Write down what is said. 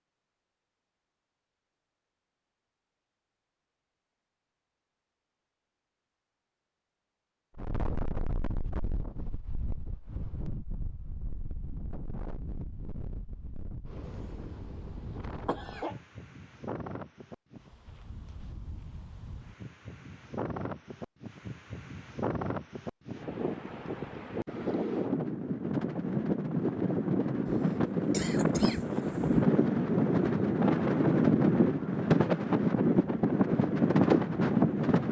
(no speech)